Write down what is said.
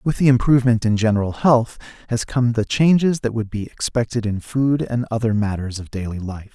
With the improvement in general health has come the changes that would be expected in food and other matters of daily life.